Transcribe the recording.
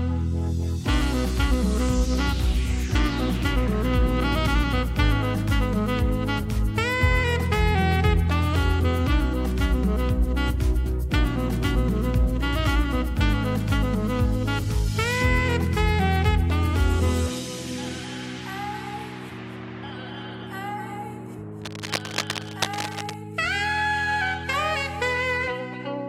(no speech)